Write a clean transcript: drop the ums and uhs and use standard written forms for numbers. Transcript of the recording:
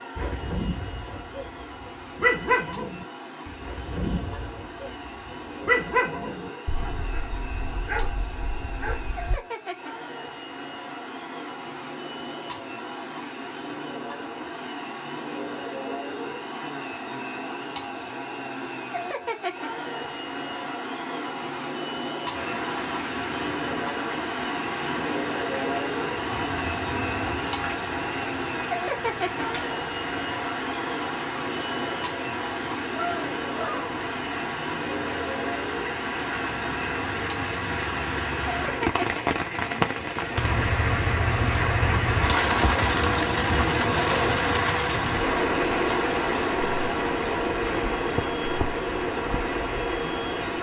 (no speech)